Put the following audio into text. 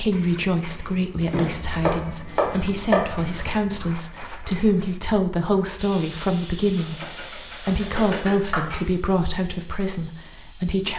king rejoiced greatly at these tidings, and he sent for his counsellors, to whom he told the whole story from the beginning. And he caused Elphin to be brought out of prison, and he